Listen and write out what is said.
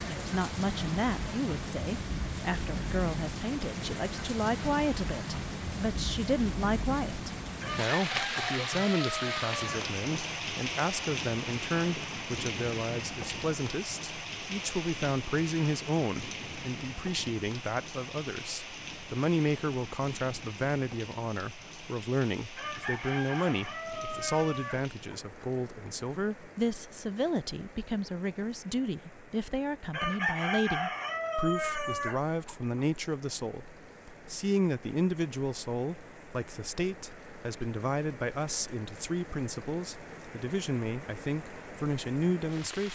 Not much in that, you would say. After a girl has fainted she likes to lie quiet a bit. But she didn't lie quiet. Now, if you examine the 3 classes of men, and ask of them in turn which of their lives is pleasantest, each will be found praising his own, and depreciating that of others. The money maker will contrast the vanity of honor, or of learning, if they bring no money, with the solid advantages of gold and silver. This civility becomes a rigorous duty, if they are accompanied by a lady. Proof is derived from the nature of the soul, seeing that the individual soul, like the state, has been divided by us into 3 principles. The division may, I think, furnish a new demonstration